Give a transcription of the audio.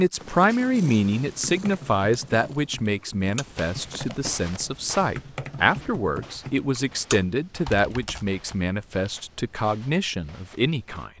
its primary meaning it signifies that which makes manifest to the sense of sight. Afterwards it was extended to that which makes manifest to cognition of any kind.